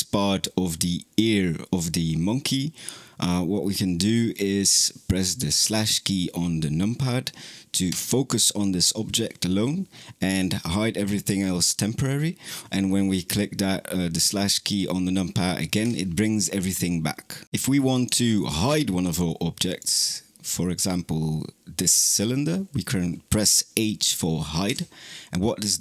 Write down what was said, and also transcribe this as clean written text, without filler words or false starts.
part of the ear of the monkey, what we can do is press the / key on the numpad to focus on this object alone and hide everything else temporary. And when we click that the / key on the numpad again, it brings everything back. If we want to hide one of our objects, for example this cylinder, we can press H for hide. And what this